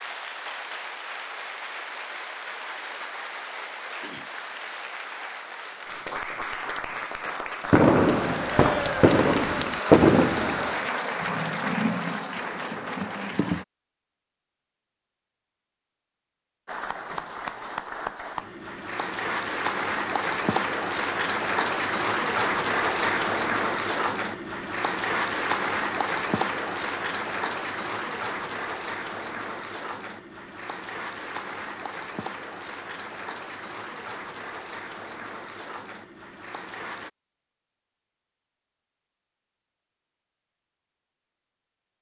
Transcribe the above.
(no speech)